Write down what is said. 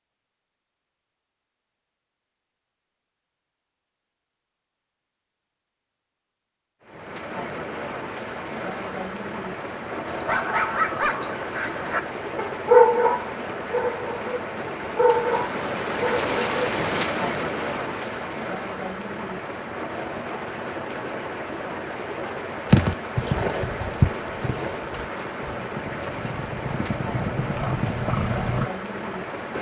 (no speech)